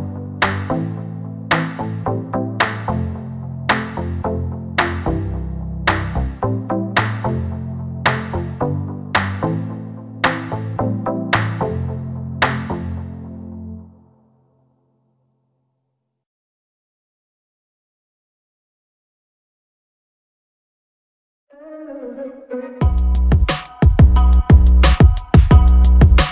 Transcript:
(no speech)